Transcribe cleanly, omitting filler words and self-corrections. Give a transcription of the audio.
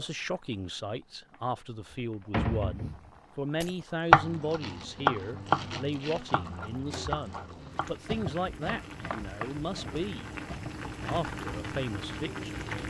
It's a shocking sight after the field was won, for many thousand bodies here lay rotting in the sun. But things like that, you know, must be after a famous victory.